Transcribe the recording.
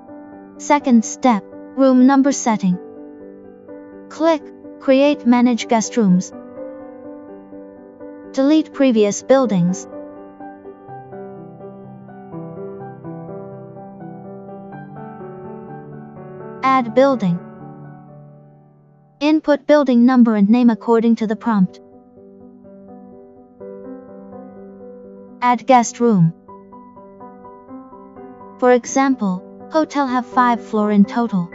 Second step, room number setting. Click Create Manage Guest Rooms. Delete previous buildings. Add building. Input building number and name according to the prompt. Add guest room. For example, hotel have 5 floors in total.